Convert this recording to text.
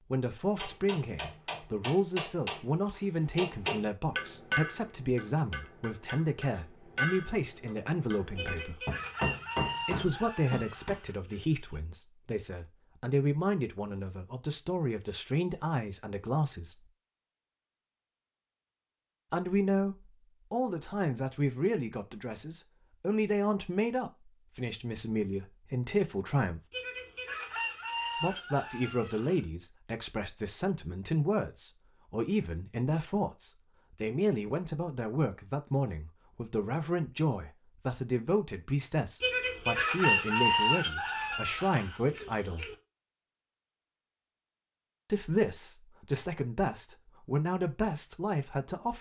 When the 4th spring came, the rolls of silk were not even taken from their box, except to be examined with tender care and replaced in the enveloping paper. It was what they had expected of the Heath Winds, they said, and they reminded one another of the story of the strained eyes and the glasses. "And we know all the time that we've really got the dresses, only they aren't made up," finished Miss Amelia in tearful triumph. Not that either of the ladies expressed this sentiment in words, or even in their thoughts. They merely went about their work that morning with the reverent joy that a devoted priestess might feel in making ready a shrine for its idol. If this, the second best, were now the best life had to offer,